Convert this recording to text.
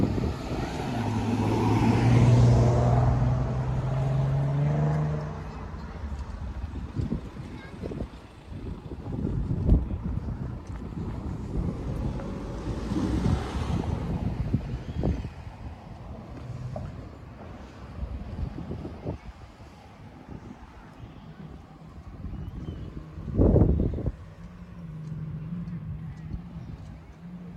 (no speech)